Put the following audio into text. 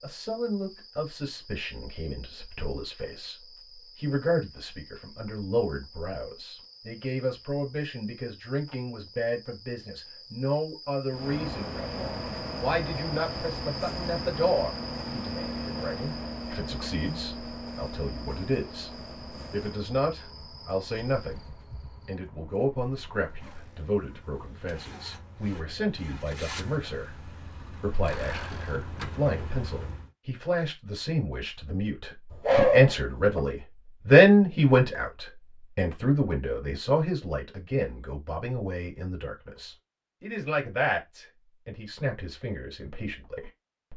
A sullen look of suspicion came into Spatola's face. He regarded the speaker from under lowered brows. They gave us prohibition because drinking was bad for business. No other reason, Grandpa. Why did you not press the button at the door? He demanded in writing. If it succeeds, I'll tell you what it is. If it does not, I'll say nothing, and it will go upon the scrap heap devoted to broken fences. We were sent to you by Dr. Mercer, replied Ashton-Kirk, flying pencil. He flashed the same wish to the mute, who answered readily. Then he went out, and through the window they saw his light again go bobbing away in the darkness. It is like that, and he snapped his fingers impatiently.